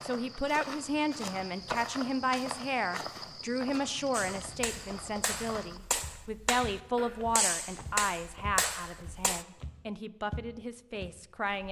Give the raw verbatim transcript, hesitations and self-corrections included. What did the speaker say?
So he put out his hand to him, and catching him by his hair, drew him ashore in a state of insensibility, with belly full of water and eyes half out of his head. And he buffeted his face, crying